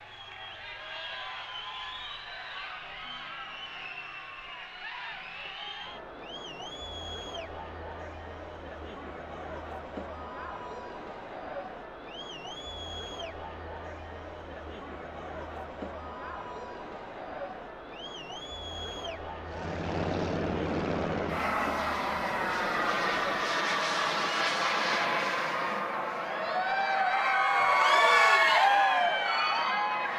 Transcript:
(no speech)